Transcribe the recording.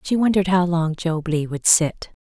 She wondered how long Job Lee would sit.